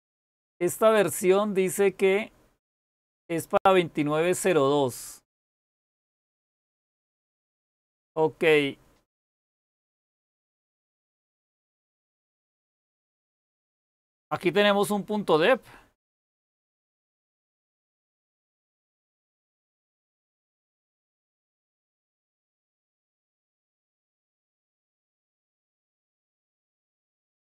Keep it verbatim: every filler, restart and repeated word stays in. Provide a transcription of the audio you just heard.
esta versión dice que es para veintinueve cero dos. Ok. Aquí tenemos un punto dep.